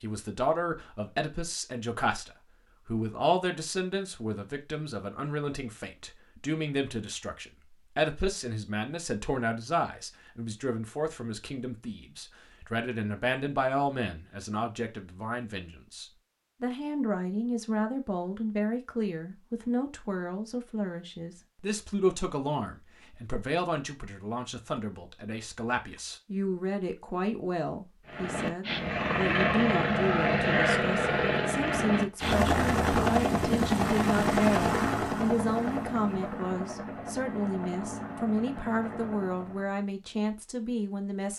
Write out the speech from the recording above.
He was the daughter of Oedipus and Jocasta, who with all their descendants were the victims of an unrelenting fate, dooming them to destruction. Oedipus, in his madness, had torn out his eyes, and was driven forth from his kingdom Thebes, dreaded and abandoned by all men as an object of divine vengeance. The handwriting is rather bold and very clear, with no twirls or flourishes. This Pluto took alarm, and prevailed on Jupiter to launch a thunderbolt at Aesculapius. You read it quite well, he said, but you do not do well to discuss it. Simpson's expression of polite attention did not vary, and his only comment was, "Certainly, miss, from any part of the world where I may chance to be when the message